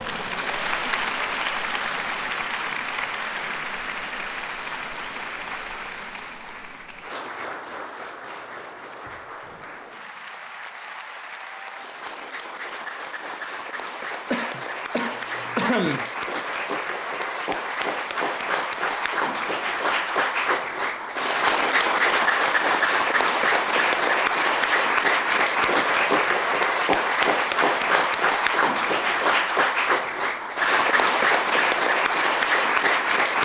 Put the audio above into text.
(no speech)